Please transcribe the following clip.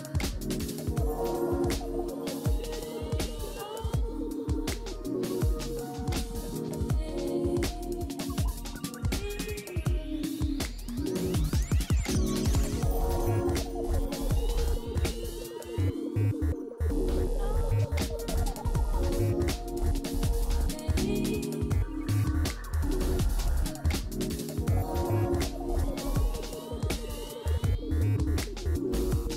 (no speech)